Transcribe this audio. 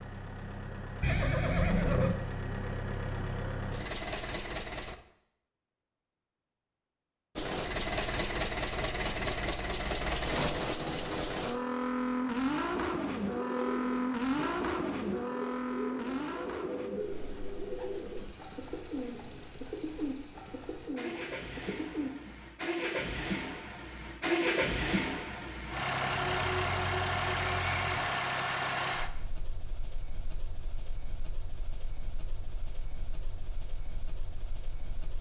(no speech)